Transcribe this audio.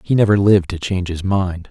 He never lived to change his mind.